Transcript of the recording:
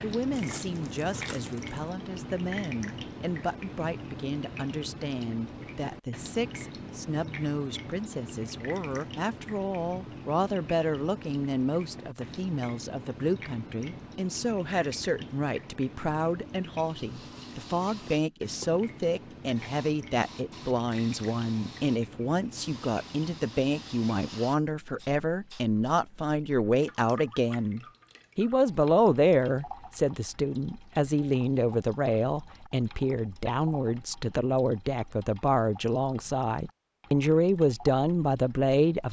The women seemed just as repellent as the men, and Button-Bright began to understand that the 6 snub-nosed princesses were, after all, rather better looking than most of the females of the Blue Country, and so had a certain right to be proud and haughty. The Fog Bank is so thick and heavy that it blinds one, and if once you got into the bank you might wander forever and not find your way out again. "He was below there," said the student, as he leaned over the rail and peered downwards to the lower deck of the barge alongside. "The injury was done by the blade of